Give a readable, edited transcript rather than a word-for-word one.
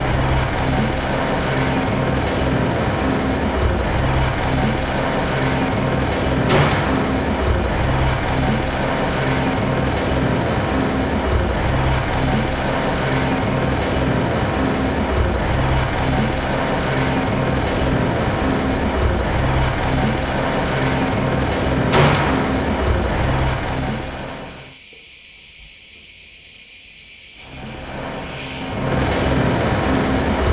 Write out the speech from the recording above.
(no speech)